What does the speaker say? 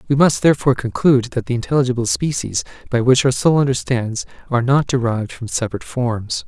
We must therefore conclude that the intelligible species by which our soul understands are not derived from separate forms.